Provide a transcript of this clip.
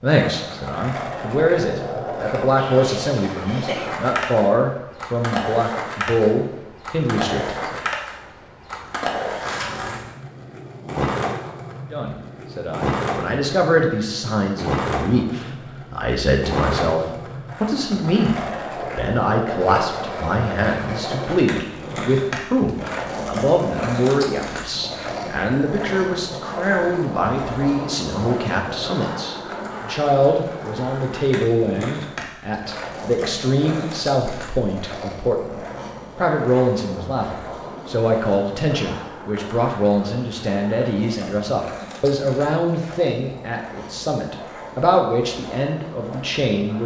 Thanks, said I. Where is it? At the Black Horse Assembly Rooms, not far from Black Bull, Hindley Street. Done, said I. When I discovered these signs of grief, I said to myself, what does it mean? Then I clasped my hands to plead with whom? Above them were the Alps, and the picture was crowned by 3 snow-capped summits. The child was on the tableland at the extreme south point of Portland. Private Rollinson was laughing, so I called attention, which brought Rollinson to stand at ease and dress up. It was a round thing at its summit, about which the end of the chain